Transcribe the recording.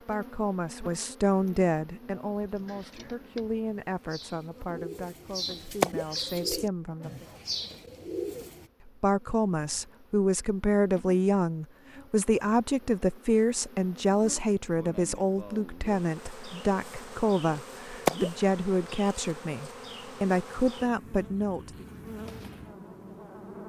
Barcomas was stone dead, and only the most Herculean efforts on the part of Darkova's female saved him from the... Barcomas, who was comparatively young, was the object of the fierce and jealous hatred of his old lieutenant, Darkova, the Jed who had captured me, and I could not but note